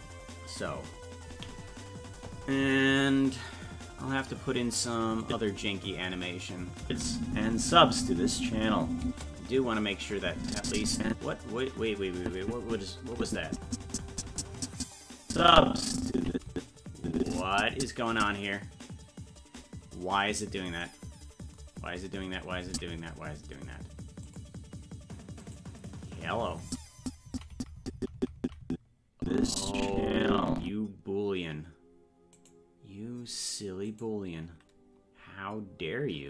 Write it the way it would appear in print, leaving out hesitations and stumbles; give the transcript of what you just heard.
So. And I'll have to put in some other janky animation. And subs to this channel. I do want to make sure that at least... What? Wait. What was that? Subs to this... What is going on here? Why is it doing that? Why is it doing that? Why is it doing that? Why is it doing that? Hello. This channel. You Boolean. You silly Boolean. How dare you?